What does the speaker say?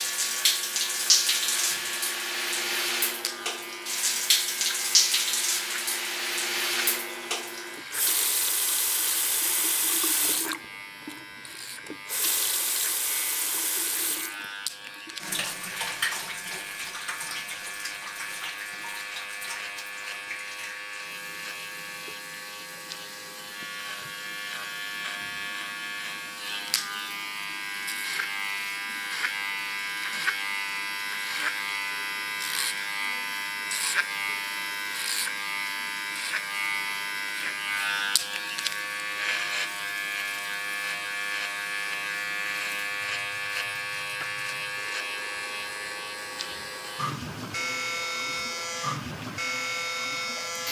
(no speech)